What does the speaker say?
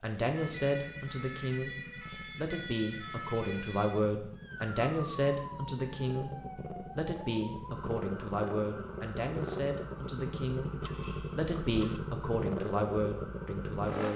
And Daniel said unto the king, Let it be according to thy word. And Daniel said unto the king, Let it be according to thy word. And Daniel said unto the king, Let it be according to thy word, according to thy word.